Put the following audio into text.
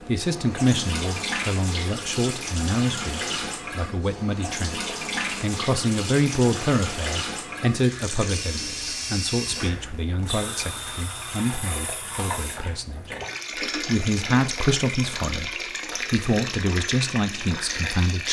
The Assistant Commissioner walks along the short and narrow street like a wet muddy tramp, then crossing a very broad thoroughfare, entered a public edifice and sought speech with a young private secretary, unpaid for a great personage. With his hat pushed off his forehead, he thought that it was just like Hinks' confounded